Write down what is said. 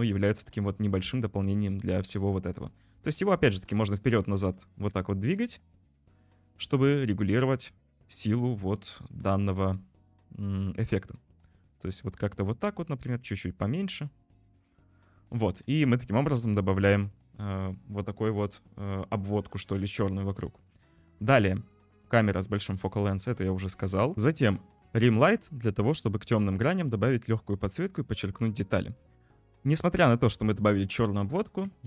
является таким вот небольшим дополнением для всего вот этого. То есть его, опять же таки, можно вперед-назад вот так вот двигать, чтобы регулировать силу вот данного эффекта. То есть вот как-то вот так вот, например, чуть-чуть поменьше. Вот, и мы таким образом добавляем вот такой вот обводку, что ли, черную вокруг. Далее, камера с большим focal length, это я уже сказал. Затем Rim Light для того, чтобы к темным граням добавить легкую подсветку и подчеркнуть детали. Несмотря на то, что мы добавили черную обводку,